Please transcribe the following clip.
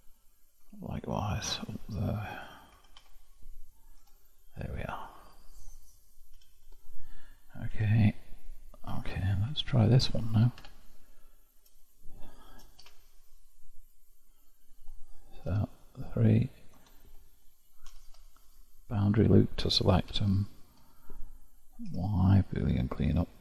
Likewise up there. There we are. Okay, let's try this one now. So 3, boundary loop to select them, Y, Boolean cleanup,